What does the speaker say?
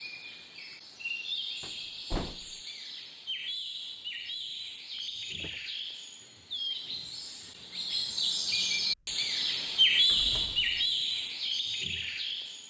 (no speech)